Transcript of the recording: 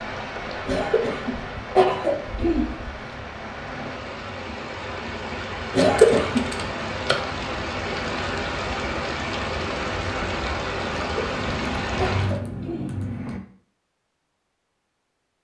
(no speech)